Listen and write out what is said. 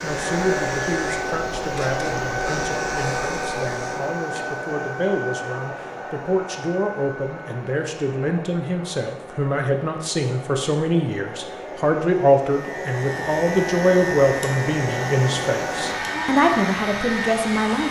No sooner did the deers crunch the gravel on the principal entrance than, almost before the bell was rung, the porch door opened, and there stood Linton himself, whom I had not seen for so many years, hardly altered, and with all the joy of welcome beaming in his face. "And I've never had a pretty dress in my life,"